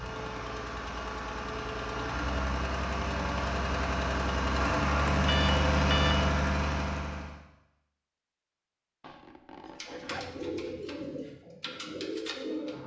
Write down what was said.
(no speech)